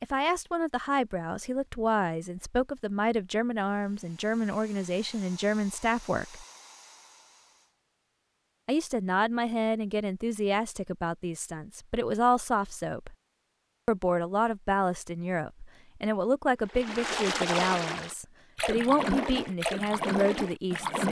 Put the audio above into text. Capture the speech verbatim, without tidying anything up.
If I asked one of the highbrows, he looked wise and spoke of the might of German arms and German organization and German staff work. I used to nod my head and get enthusiastic about these stunts, but it was all soft soap. We overboard a lot of ballast in Europe, and it will look like a big victory for the Allies. But he won't be beaten if he has the road to the east.